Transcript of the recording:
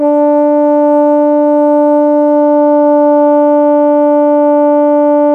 (no speech)